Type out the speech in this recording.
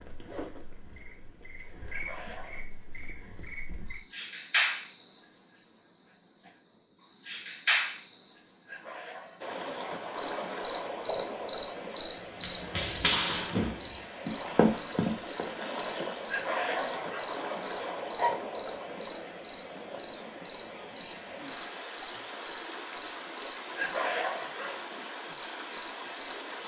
(no speech)